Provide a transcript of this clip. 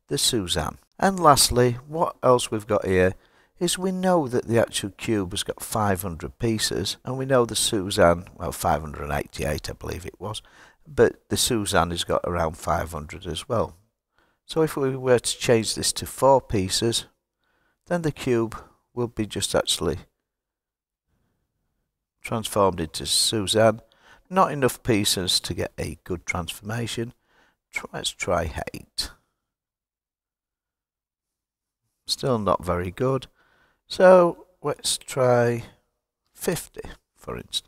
the Suzanne. And lastly, what else we've got here is we know that the actual cube has got 500 pieces, and we know the Suzanne, well, 588 I believe it was, but the Suzanne has got around 500 as well. So if we were to change this to 4 pieces, then the cube will be just actually transformed into Suzanne. Not enough pieces to get a good transformation. Let's try 8. Still not very good. So let's try 50, for instance.